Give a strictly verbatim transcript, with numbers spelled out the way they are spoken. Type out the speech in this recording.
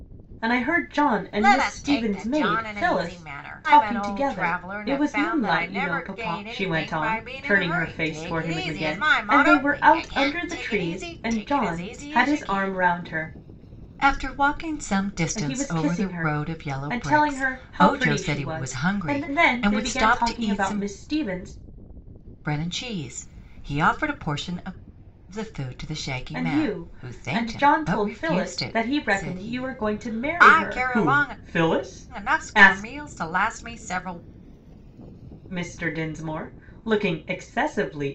And I heard John and Let Miss Stevens' maid, Phyllis, talking together. It was moonlight, you know, Papa, she went on, turning her face toward him again. And they were out under the trees, and John had his arm round her. After walking some distance over the road of yellow bricks, Ojo said he was hungry and, and would stop to eat some Miss Stevens. bread and cheese. He offered a portion of the food to the Shaggy and Man, you, who thanked and him, John but told Phyllis it, that he reckoned he, you were going to marry I her. I carry who? along Phyllis? enough square meals to last me several... Mister Dinsmore, looking excessively